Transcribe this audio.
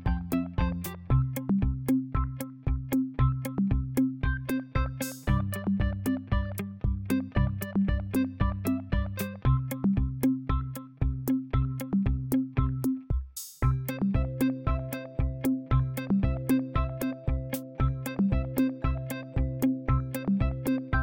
(no speech)